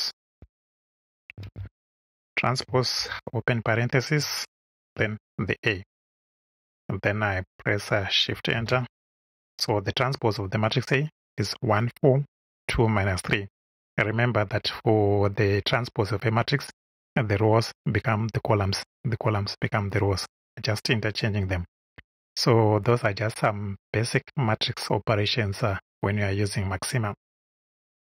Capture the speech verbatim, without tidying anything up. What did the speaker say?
transpose, open parenthesis, then the A. And then I press uh, Shift Enter. So the transpose of the matrix A is one, four, two, minus three. Remember that for the transpose of a matrix, the rows become the columns, the columns become the rows, just interchanging them. So those are just some basic matrix operations uh, when you are using Maxima.